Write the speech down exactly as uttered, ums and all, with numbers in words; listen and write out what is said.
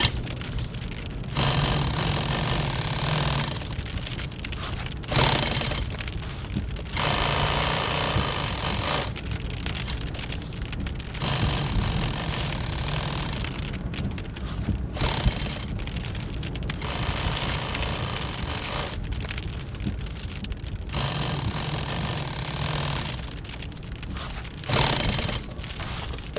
(no speech)